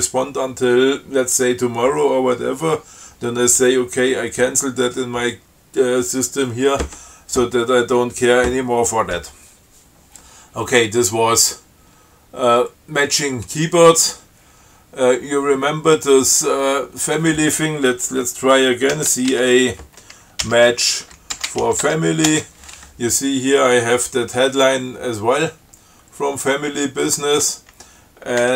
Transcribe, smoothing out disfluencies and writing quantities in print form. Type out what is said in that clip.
respond until, let's say, tomorrow or whatever, then I say, okay, I cancel that in my system here, so that I don't care anymore for that. Okay, this was matching keyboards. You remember this family thing? Let's try again. CA match for family. You see here I have that headline as well from Family Business, and